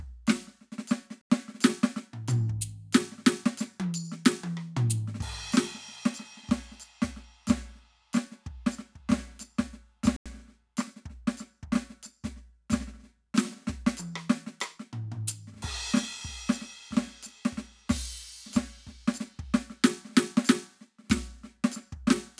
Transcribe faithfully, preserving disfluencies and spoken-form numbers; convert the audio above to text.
(no speech)